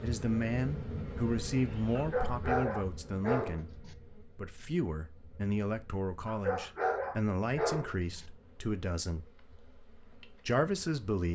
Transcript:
It is the man who received more popular votes than Lincoln, but fewer in the Electoral College, and the lights increased to 12. Jarvis's belief